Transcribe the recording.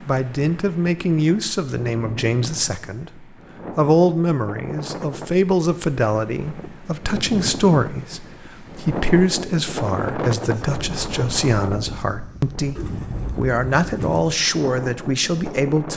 by dint of making use of the name of James II, of old memories, of fables of fidelity, of touching stories, he pierced as far as the Duchess Josiana's heart. We are not at all sure that we shall be able to